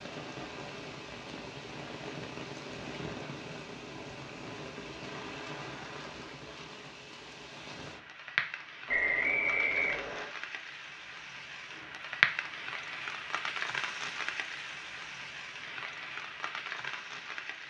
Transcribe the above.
(no speech)